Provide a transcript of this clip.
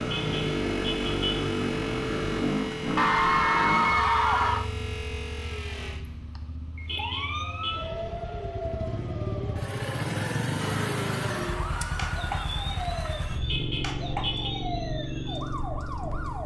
(no speech)